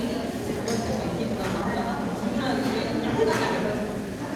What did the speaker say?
(no speech)